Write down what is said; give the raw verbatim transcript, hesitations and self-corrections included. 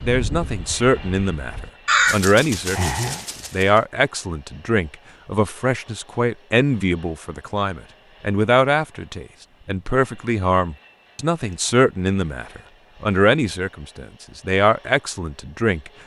There's nothing certain in the matter. Under any circumstances, they are excellent to drink, of a freshness quite enviable for the climate, and without aftertaste, and perfectly harmless. There's nothing certain in the matter. Under any circumstances, they are excellent to drink,